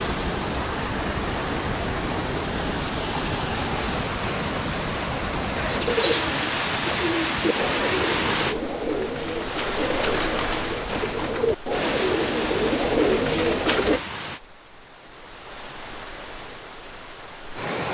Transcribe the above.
(no speech)